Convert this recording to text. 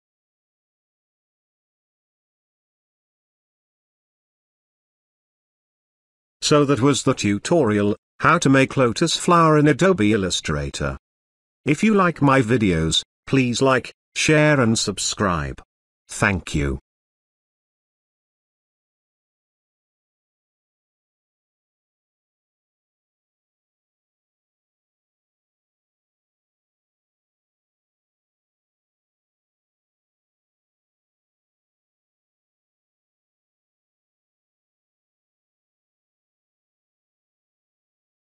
So that was the tutorial, how to make Lotus flower in Adobe Illustrator. If you like my videos, please like, share and subscribe. Thank you.